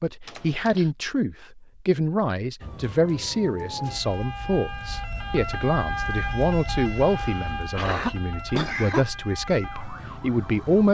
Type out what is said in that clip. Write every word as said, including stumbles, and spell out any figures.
but he had in truth given rise to very serious and solemn thoughts. At a glance that if one or two wealthy members of our community were thus to escape, it would be almost